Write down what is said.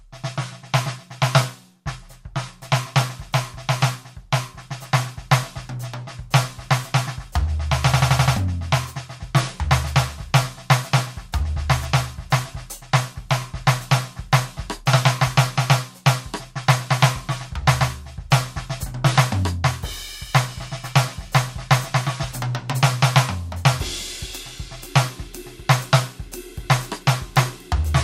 (no speech)